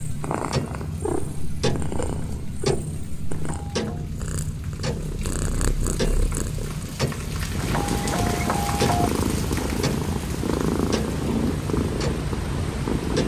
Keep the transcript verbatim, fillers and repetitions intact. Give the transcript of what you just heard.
(no speech)